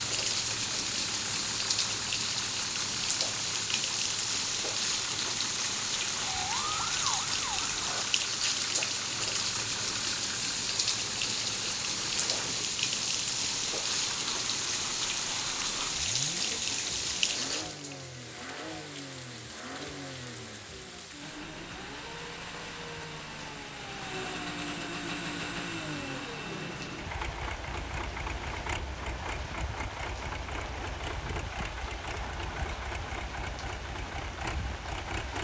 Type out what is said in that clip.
(no speech)